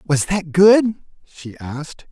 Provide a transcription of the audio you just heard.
Was that good? She asked.